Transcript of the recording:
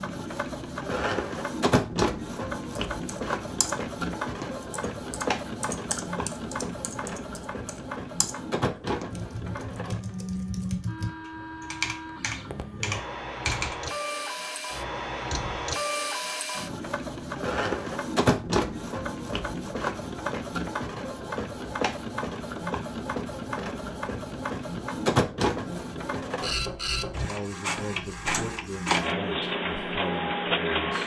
I was about to put them